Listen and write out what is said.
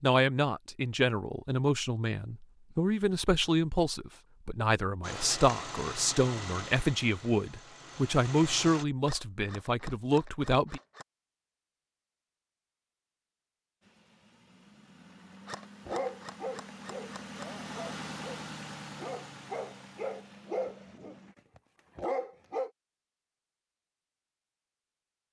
Now I am not, in general, an emotional man, nor even especially impulsive, but neither am I a stock or a stone or an effigy of wood, which I most surely must have been if I could have looked without being...